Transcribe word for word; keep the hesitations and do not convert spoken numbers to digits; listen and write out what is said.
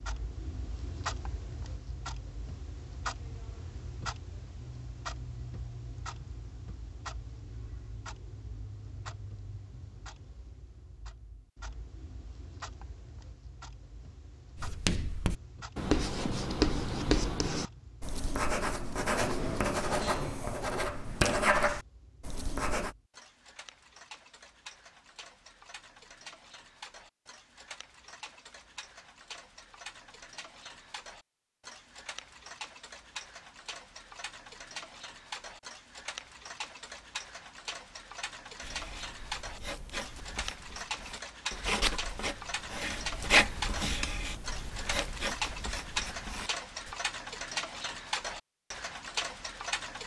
(no speech)